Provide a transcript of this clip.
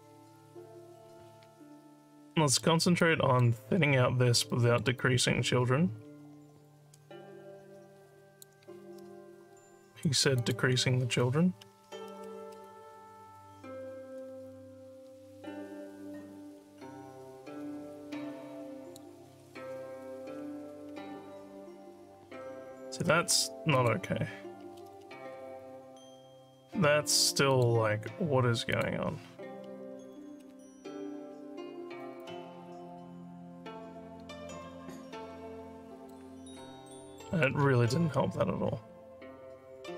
Let's concentrate on thinning out this without decreasing children. He said decreasing the children. See, that's not okay. That's still like, what is going on? It really didn't help that at all.